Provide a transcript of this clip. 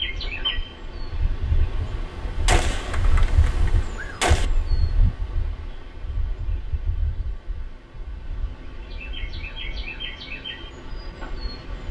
(no speech)